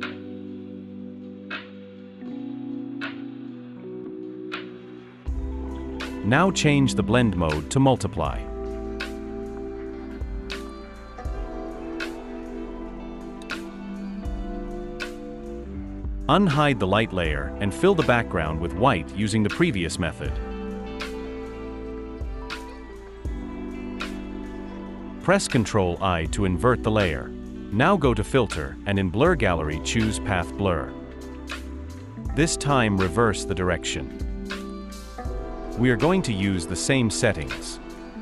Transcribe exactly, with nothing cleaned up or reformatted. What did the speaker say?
Now change the blend mode to multiply. Unhide the light layer and fill the background with white using the previous method. Press control I to invert the layer. Now go to Filter and in Blur Gallery choose Path Blur. This time reverse the direction. We are going to use the same settings.